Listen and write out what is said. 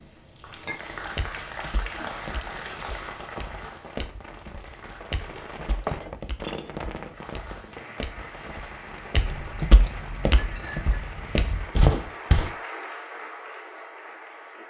(no speech)